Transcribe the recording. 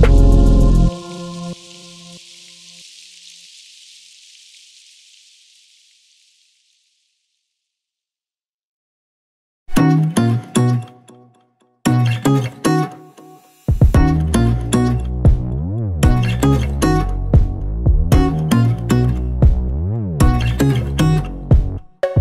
(no speech)